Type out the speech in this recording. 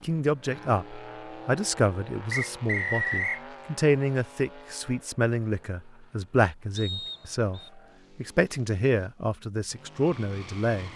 Picking the object up, I discovered it was a small bottle containing a thick, sweet-smelling liquor as black as ink itself. Expecting to hear, after this extraordinary delay,